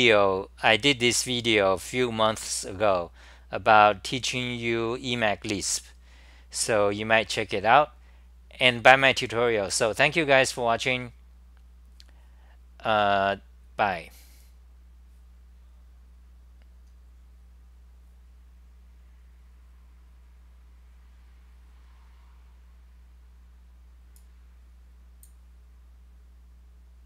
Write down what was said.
I did this video a few months ago about teaching you Emacs Lisp, so you might check it out and buy my tutorial. So thank you guys for watching. Bye.